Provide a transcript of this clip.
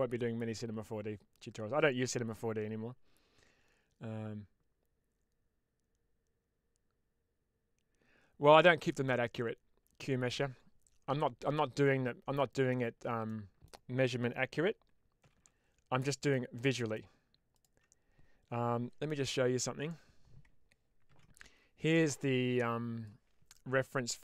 won't be doing many Cinema 4D tutorials. I don't use Cinema 4D anymore. Well, I don't keep them that accurate, QMesher. I'm not doing it measurement accurate. I'm just doing it visually. Let me just show you something. Here's the reference